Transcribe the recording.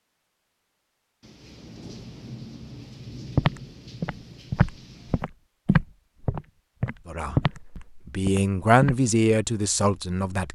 For being Grand Vizier to the Sultan of that